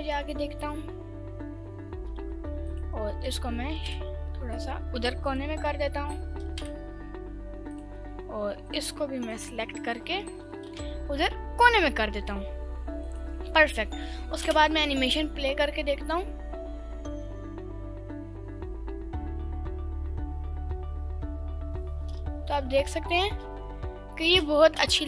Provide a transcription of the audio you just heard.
जाके देखता हूँ और इसको मैं थोड़ा सा उधर कोने में कर देता हूँ और इसको भी मैं सिलेक्ट करके उधर कोने में कर देता हूँ। परफेक्ट। उसके बाद मैं एनिमेशन प्ले करके देखता हूँ। तो आप देख सकते हैं कि ये बहुत अच्छी